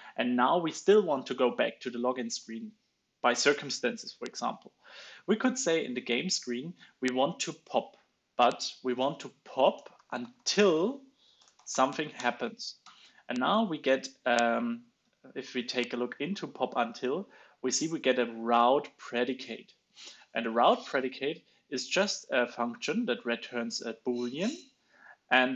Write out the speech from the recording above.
And now we still want to go back to the login screen by circumstances, for example. We could say in the game screen, we want to pop, but we want to pop until something happens. And now we get, if we take a look into pop until, we see we get a route predicate. And a route predicate is just a function that returns a Boolean. And